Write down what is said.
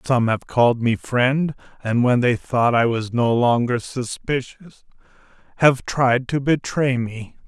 Some have called me friend, and when they thought I was no longer suspicious, have tried to betray me.